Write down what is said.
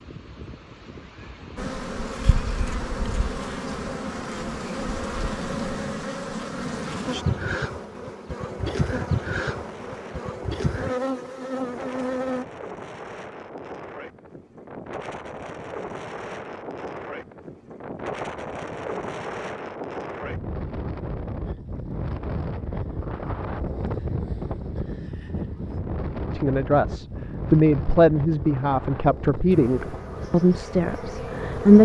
An address. The maid pled in his behalf and kept repeating, "Southern Stirrups."